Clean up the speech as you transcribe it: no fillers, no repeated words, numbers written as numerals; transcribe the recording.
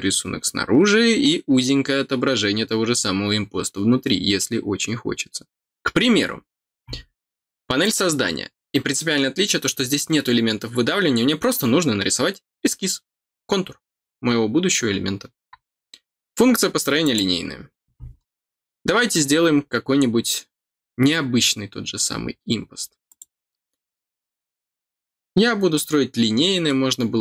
рисунок снаружи и узенькое отображение того же самого импоста внутри, если очень хочется. К примеру, панель создания. И принципиальное отличие то, что здесь нет элементов выдавливания, мне просто нужно нарисовать эскиз, контур моего будущего элемента. Функция построения линейная. Давайте сделаем какой-нибудь необычный тот же самый импост. Я буду строить линейный, можно было